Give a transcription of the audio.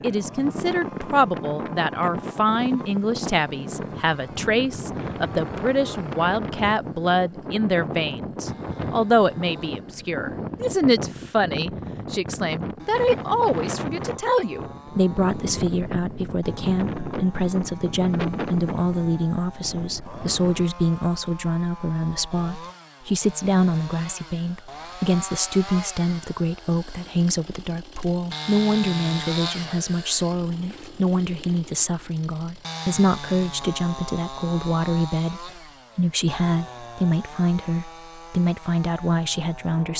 It is considered probable that our fine English tabbies have a trace of the British wildcat blood in their veins, although it may be obscure. "Isn't it funny," she exclaimed, "that I always forget to tell you?" They brought this figure out before the camp in presence of the general and of all the leading officers, the soldiers being also drawn up around the spot. She sits down on the grassy bank, against the stooping stem of the great oak that hangs over the dark pool. No wonder man's religion has much sorrow in it. No wonder he needs a suffering God. Has not courage to jump into that cold watery bed. And if she had, they might find her. They might find out why she had drowned herself.